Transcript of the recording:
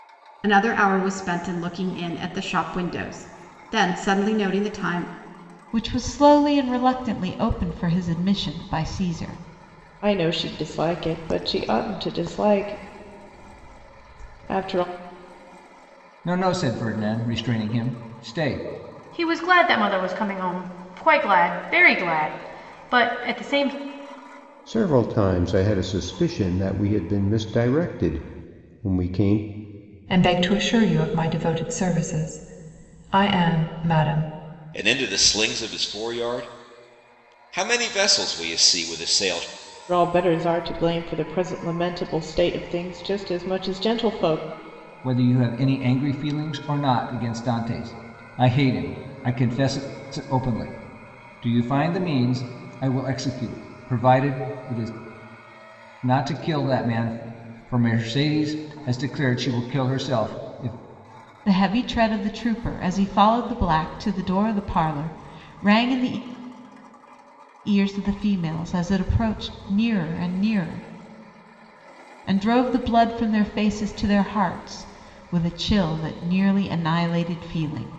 Another hour was spent in looking in at the shop windows. Then, suddenly noting the time, which was slowly and reluctantly opened for his admission by Caesar. I know she'd dislike it, but she oughtn't to dislike. After all... No, said Ferdinand, restraining him. Stay. He was glad that Mother was coming home. Quite glad, very glad. But at the same time... Several times I had a suspicion that we had been misdirected when we came... And beg to assure you of my devoted services. I am, madam. And into the slings of his foreyard? How many vessels will you see with a sail? All betters are to blame for the present lamentable state of things just as much as gentlefolk. Whether you have any angry feelings or not against Dantes, I hate him. I confess it openly. Do you find the means, I will execute it, provided it is not to kill that man, for Mercedes has declared she will kill herself if... The heavy tread of the trooper as he followed the black to the door of the parlor rang in the ears of the females as it approached nearer and nearer, and drove the blood from their faces to their hearts with a chill that nearly annihilated feeling.